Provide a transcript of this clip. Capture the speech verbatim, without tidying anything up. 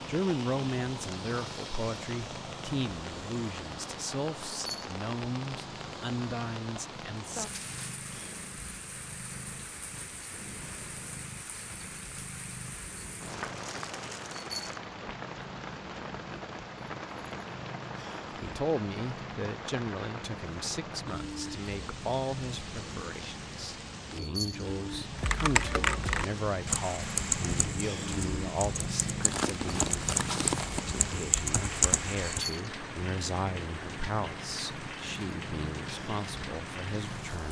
German romance and lyrical poetry teem with allusions to sylphs, gnomes, undines, and such. He told me that it generally took him six months to make all his preparations. The angels come to me whenever I call and reveal to me all the secrets of the universe. Occasionally, for a day or two, we reside in her palace, she being responsible for his return